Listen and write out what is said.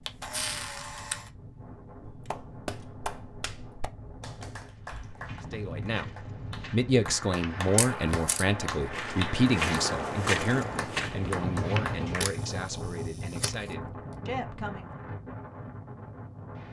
Daylight now. Mitya exclaimed more and more frantically, repeating himself incoherently and growing more and more exasperated and excited. Jeb, coming.